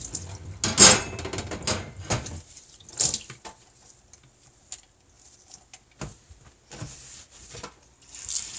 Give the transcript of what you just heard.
(no speech)